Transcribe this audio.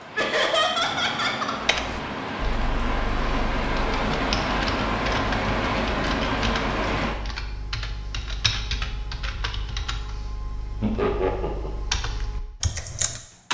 (no speech)